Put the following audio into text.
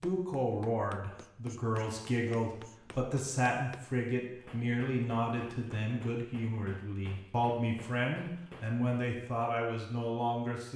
Zuko roared. The girls giggled, but the satin frigate merely nodded to them good-humoredly, called me friend, and when they thought I was no longer